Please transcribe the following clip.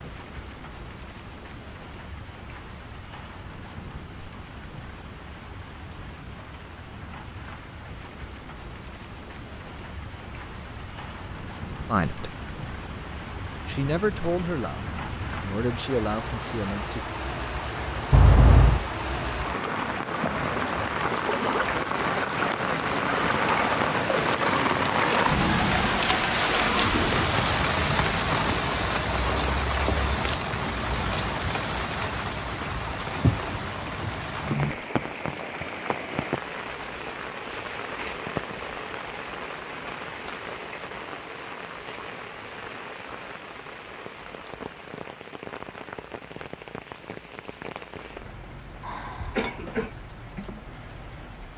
Find it. She never told her love, nor did she allow concealment to...